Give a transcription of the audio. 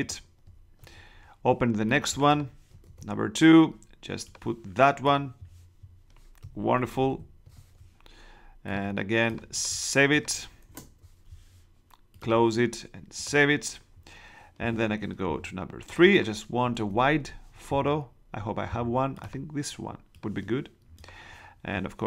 Open the next one, number 2, just put that one. Wonderful. And again, save it, close it and save it. And then I can go to number 3. I just want a wide photo. I hope I have one. I think this one would be good. And of course,